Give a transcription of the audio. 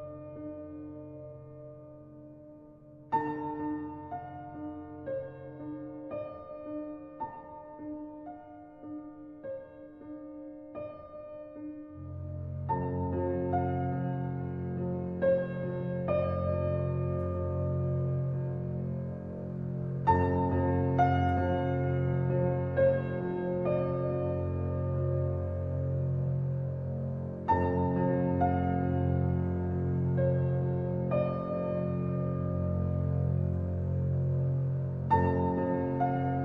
(no speech)